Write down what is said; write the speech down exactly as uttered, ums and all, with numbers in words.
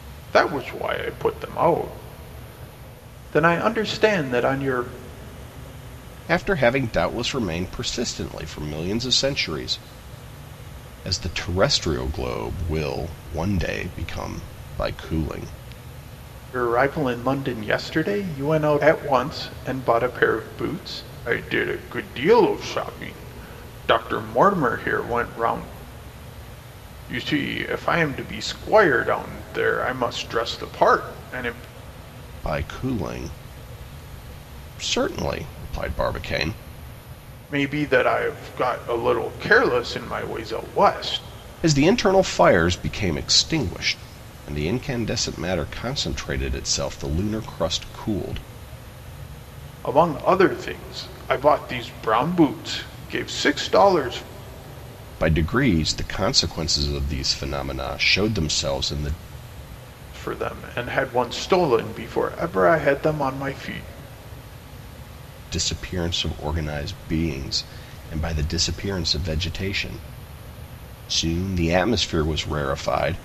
That was why I put them out. Then I understand that on your... After having doubtless remained persistently for millions of centuries, as the terrestrial globe will, one day, become by cooling. Your arrival in London yesterday, you went out at once and bought a pair of boots? I did a good deal of shopping. Doctor Mortimer here went round. You see, if I am to be squire down there, I must dress the part, and if... By cooling? Certainly, replied Barbicane. Maybe that I've got a little careless in my ways out west. As the internal fires became extinguished, and the incandescent matter concentrated itself, the lunar crust cooled. Among other things, I bought these brown boots, gave six dollars. By degrees, the consequences of these phenomena showed themselves in the... for them, and had one stolen before ever I had them on my feet. Disappearance of organized beings, and by the disappearance of vegetation. Soon the atmosphere was rarefied,